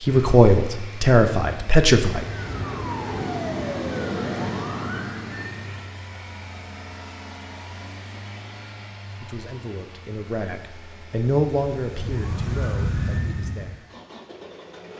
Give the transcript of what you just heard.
He recoiled, terrified, petrified. Which was enveloped in a rag, and no longer appeared to know that he was there.